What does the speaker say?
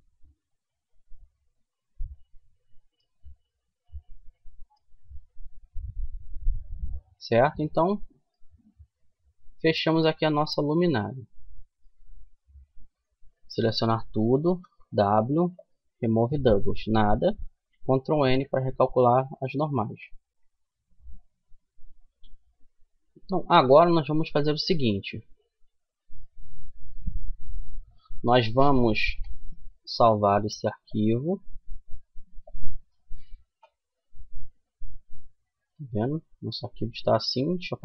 Certo? Então, fechamos aqui a nossa luminária. Selecionar tudo, W, Remove Doubles, nada, Ctrl N para recalcular as normais. Então, agora nós vamos fazer o seguinte. Nós vamos salvar esse arquivo. Tá vendo? Nosso arquivo está assim. Deixa eu